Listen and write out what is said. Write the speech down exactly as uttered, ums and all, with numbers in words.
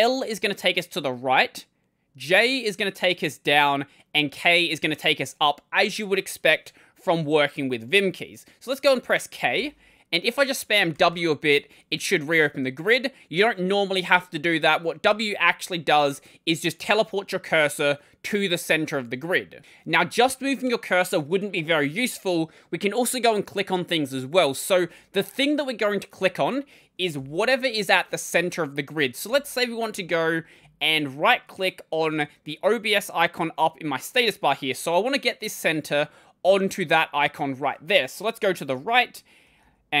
L is going to take us to the right, J is going to take us down, and K is going to take us up, as you would expect from working with Vim keys. So let's go and press K, and if I just spam W a bit, it should reopen the grid. You don't normally have to do that. What W actually does is just teleport your cursor to the center of the grid. Now, just moving your cursor wouldn't be very useful. We can also go and click on things as well. So the thing that we're going to click on is whatever is at the center of the grid. So let's say we want to go and right click on the O B S icon up in my status bar here. So I want to get this center onto that icon right there. So let's go to the right